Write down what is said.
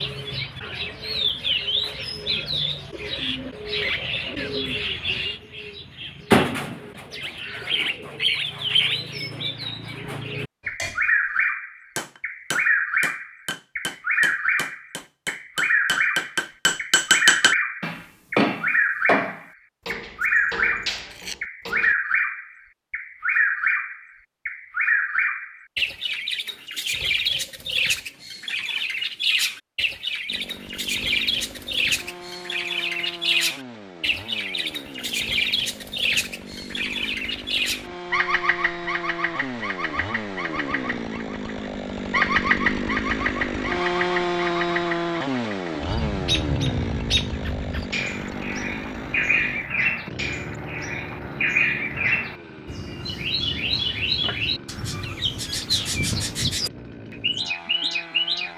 (no speech)